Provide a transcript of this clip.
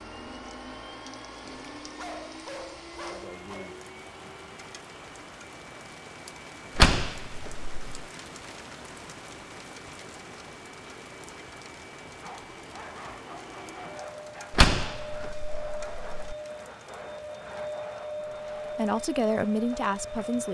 And altogether omitting to ask Puffin's